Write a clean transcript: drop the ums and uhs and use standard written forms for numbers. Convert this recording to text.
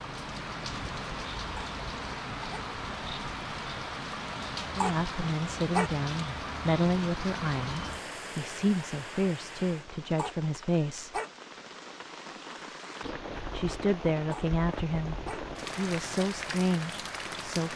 I asked the man sitting down, meddling with her iron. He seemed so fierce, too, to judge from his face. She stood there looking after him. He was so strange, so